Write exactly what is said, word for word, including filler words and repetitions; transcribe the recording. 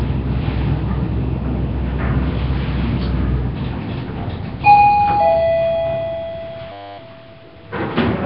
(no speech)